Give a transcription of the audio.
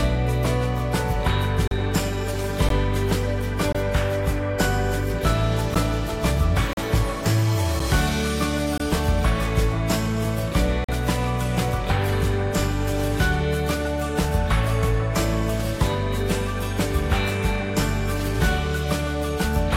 (no speech)